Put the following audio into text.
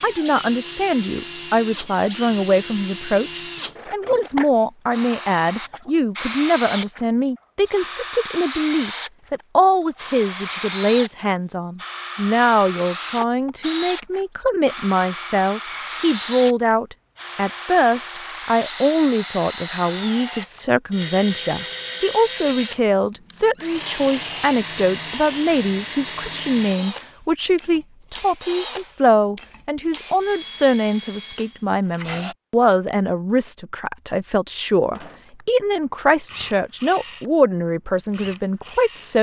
I do not understand you, I replied, drawing away from his approach. And what is more, I may add, you could never understand me. They consisted in a belief that all was his which he could lay his hands on. Now you're trying to make me commit myself, he drawled out. At first, I only thought of how we could circumvent ya. He also retailed certain choice anecdotes about ladies whose Christian names were chiefly Totty and Flo, and whose honored surnames have escaped my memory. Was an aristocrat, I felt sure. Even in Christ Church, no ordinary person could have been quite so